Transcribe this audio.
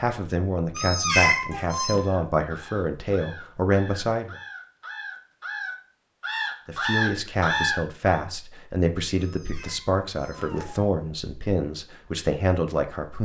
Half of them were on the cat's back and half held on by her fur and tail or ran beside her. The furious cat was held fast, and they proceeded to pick the sparks out of her with thorns and pins, which they handled like harpoons.